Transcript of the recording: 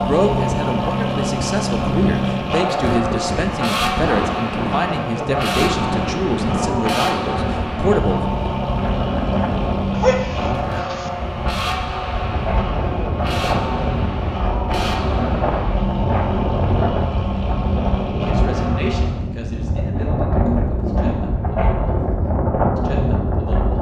Rogue has had a wonderfully successful career thanks to his dispensing of Confederates and confining his depredations to jewels and similar valuables. Portable.